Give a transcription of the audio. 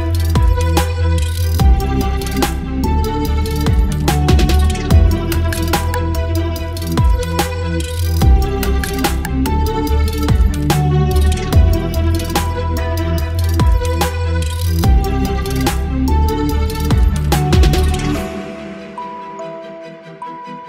(no speech)